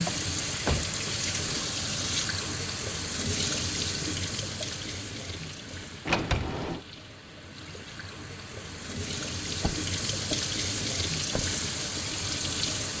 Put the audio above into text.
(no speech)